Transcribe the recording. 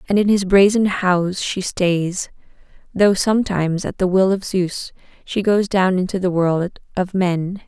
and in his brazen house she stays, though sometimes, at the will of Zeus, she goes down into the world of men